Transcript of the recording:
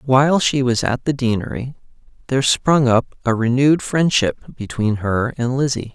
While she was at the deanery, there sprung up a renewed friendship between her and Lizzie.